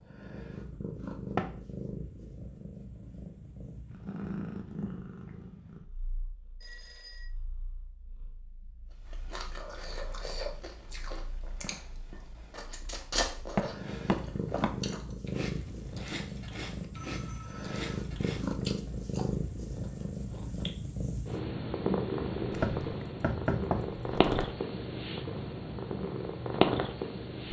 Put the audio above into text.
(no speech)